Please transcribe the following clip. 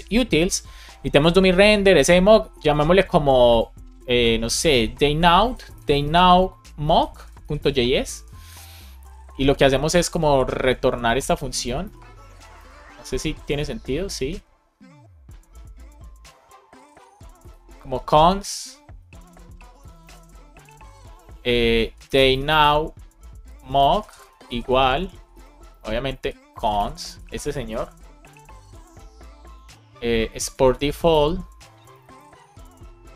utils y tenemos dummy render, smog, llamémosle como, no sé, daynowmock.js. Y lo que hacemos es como retornar esta función. No sé si tiene sentido, sí. Como cons daynowmock igual, obviamente, cons, este señor. Export default